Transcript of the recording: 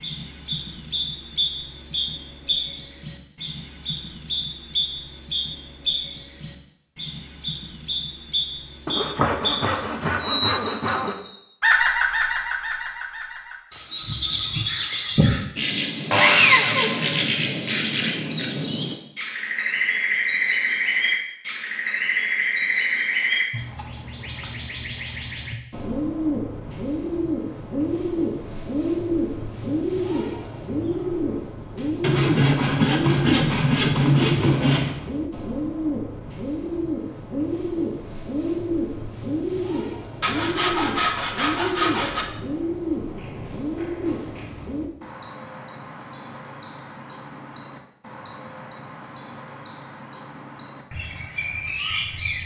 (no speech)